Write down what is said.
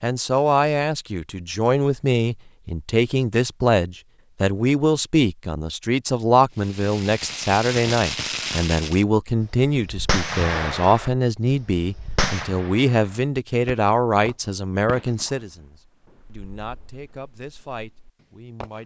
And so I ask you to join with me in taking this pledge that we will speak on the streets of Lockmanville next Saturday night, and that we will continue to speak there as often as need be until we have vindicated our rights as American citizens. Do not take up this fight, we might